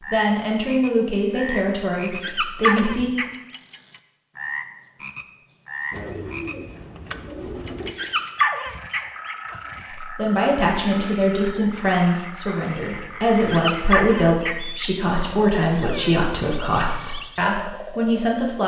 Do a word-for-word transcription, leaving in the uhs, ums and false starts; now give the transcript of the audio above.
Then, entering the Lucchese territory, they besieged then by attachment to their distant friends, surrendered. As it was, partly built, she cost four times what she ought to have cost. When he sent the flood